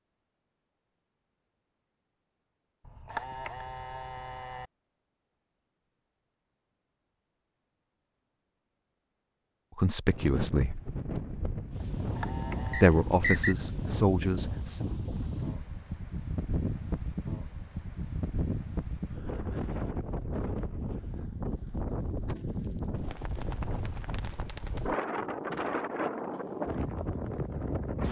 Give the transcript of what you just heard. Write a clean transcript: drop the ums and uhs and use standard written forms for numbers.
Conspicuously. There were officers, soldiers,